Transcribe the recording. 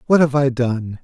What have I done?